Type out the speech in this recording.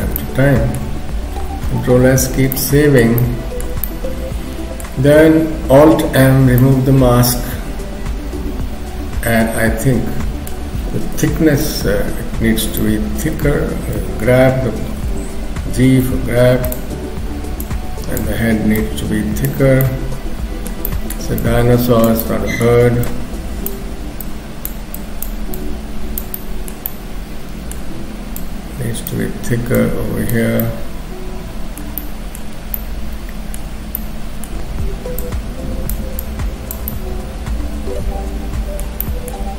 after time. Control S keeps saving. Then Alt M, remove the mask, and I think the thickness it needs to be thicker. Grab the G for grab, and the head needs to be thicker. It's a dinosaur, it's not a bird. Needs to be thicker over here.